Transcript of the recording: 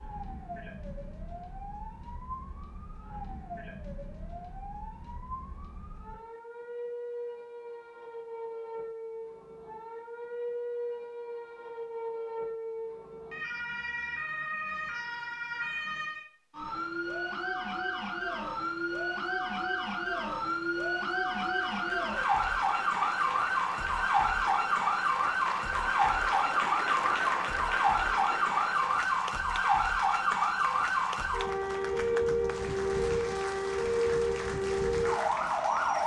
(no speech)